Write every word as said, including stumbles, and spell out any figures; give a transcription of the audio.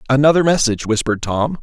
"Another message," whispered Tom.